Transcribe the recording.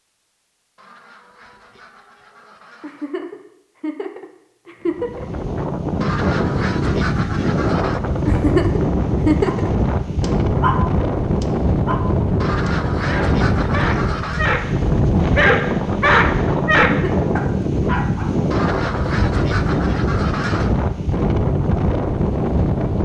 (no speech)